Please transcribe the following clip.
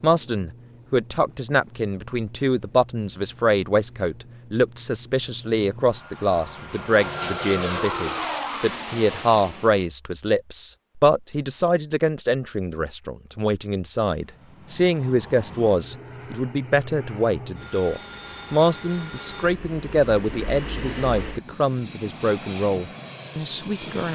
Marston, who had tucked his napkin between two of the buttons of his frayed waistcoat, looked suspiciously across the glass with the dregs of the gin and bitters that he had half raised to his lips. But he decided against entering the restaurant and waiting inside. Seeing who his guest was, it would be better to wait at the door. Marston was scraping together with the edge of his knife the crumbs of his broken roll. "Sweet girl,"